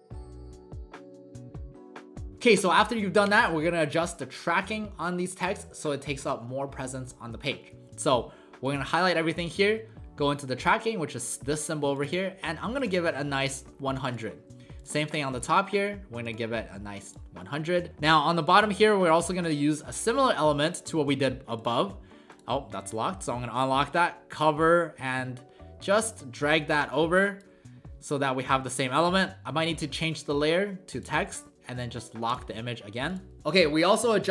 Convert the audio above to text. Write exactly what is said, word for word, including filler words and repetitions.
Okay, so after you've done that, we're gonna adjust the tracking on these texts so it takes up more presence on the page. So we're gonna highlight everything here, go into the tracking, which is this symbol over here, and I'm gonna give it a nice one hundred. Same thing on the top here, we're gonna give it a nice one hundred. Now on the bottom here, we're also gonna use a similar element to what we did above. Oh, that's locked, so I'm gonna unlock that, cover, and just drag that over so that we have the same element. I might need to change the layer to text and then just lock the image again. Okay, we also adjust